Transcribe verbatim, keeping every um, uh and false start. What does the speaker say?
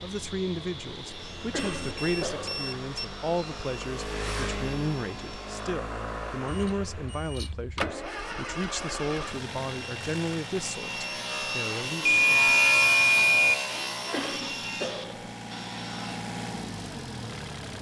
Of the three individuals, which has the greatest experience of all the pleasures which we enumerated? Still, the more numerous and violent pleasures which reach the soul through the body are generally of this sort. They are released.